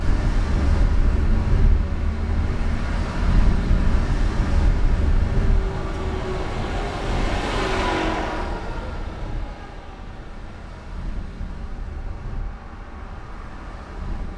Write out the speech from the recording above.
(no speech)